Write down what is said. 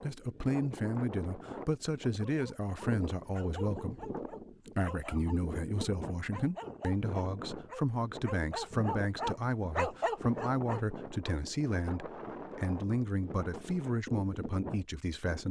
Just a plain family dinner, but such as it is, our friends are always welcome. I reckon you know that yourself, Washington. Rain to hogs, from hogs to banks, from banks to Eyewater, from Eyewater to Tennessee land, and lingering but a feverish moment upon each of these fascinating